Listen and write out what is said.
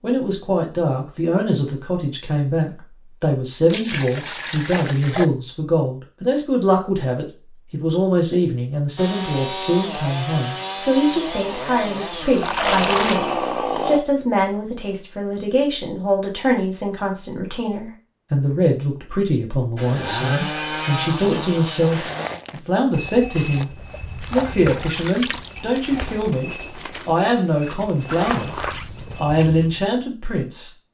When it was quite dark, the owners of the cottage came back. They were 7 dwarfs who dug in the hills for gold. But as good luck would have it, it was almost evening, and the 7 dwarfs soon came home. So each estate hired its priest by the year, just as men with a taste for litigation hold attorneys in constant retainer. And the red looked pretty upon the white stone, and she thought to herself, Flounder said to him, "Look here, fisherman, don't you kill me. I am no common flounder. I am an enchanted prince,